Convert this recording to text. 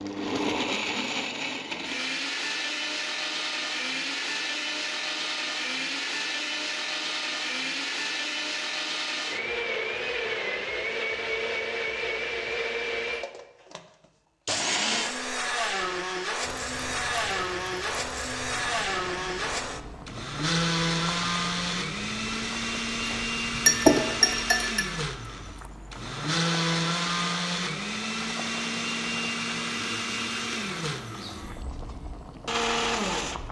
(no speech)